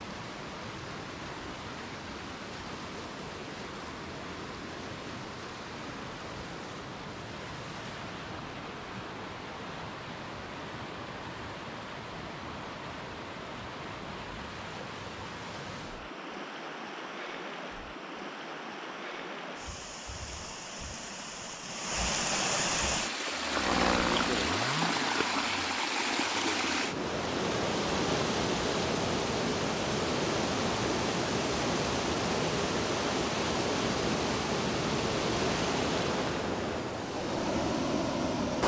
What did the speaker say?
(no speech)